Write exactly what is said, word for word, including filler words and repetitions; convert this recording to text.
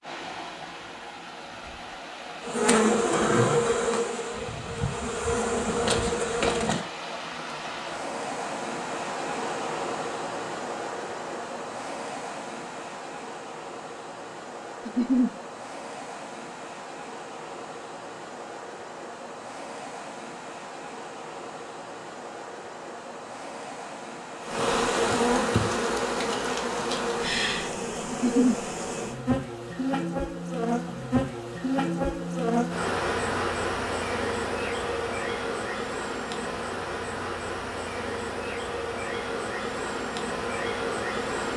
(no speech)